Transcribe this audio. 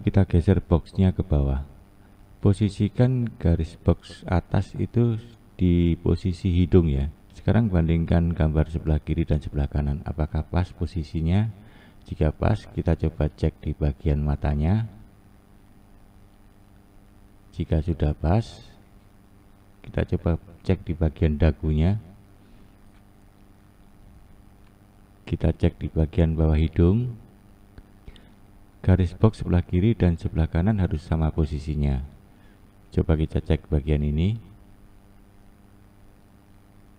Kita geser boxnya ke bawah. Posisikan garis box atas itu di posisi hidung ya. Sekarang bandingkan gambar sebelah kiri dan sebelah kanan, apakah pas posisinya? Jika pas, kita coba cek di bagian matanya. Jika sudah pas, kita coba cek di bagian dagunya. Kita cek di bagian bawah hidung. Garis box sebelah kiri dan sebelah kanan harus sama posisinya. Coba kita cek bagian ini.